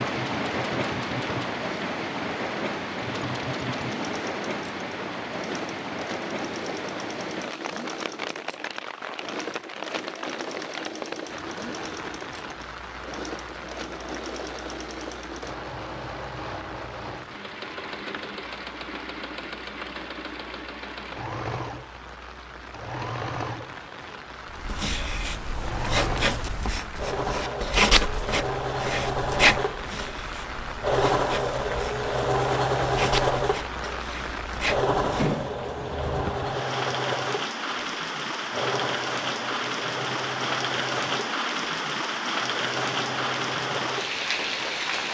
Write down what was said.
(no speech)